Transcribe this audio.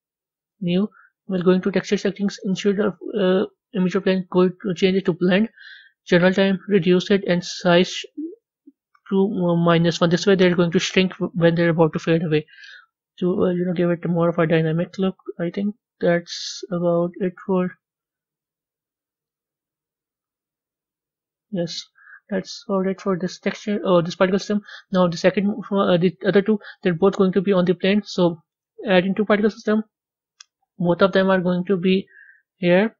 new. We're going to texture settings. Instead of image plane, going to change it to blend. General time, reduce it, and size to -1. This way they're going to shrink when they're about to fade away. To give it more of a dynamic look. I think that's about it for. Yes, that's all right for this texture or this particle system. Now the second, the other two, they're both going to be on the plane. So add into particle system. Both of them are going to be here.